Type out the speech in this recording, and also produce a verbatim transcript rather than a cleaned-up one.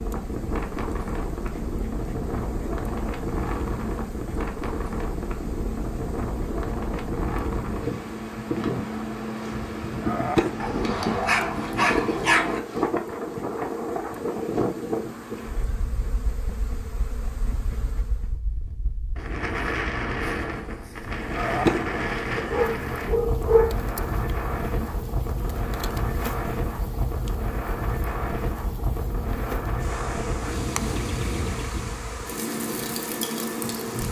(no speech)